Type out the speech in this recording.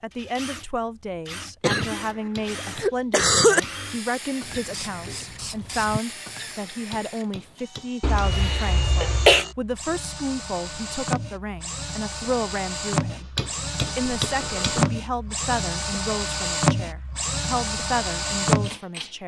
At the end of 12 days, after having made a splendid dinner, he reckoned his accounts and found that he had only 50,000 francs left. With the first spoonful, he took up the ring, and a thrill ran through him. In the second, he beheld the feather and rose from his chair.